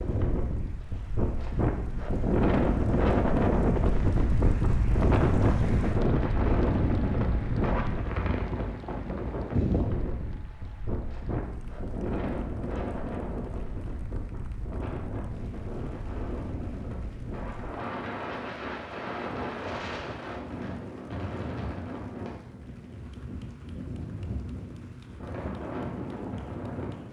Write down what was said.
(no speech)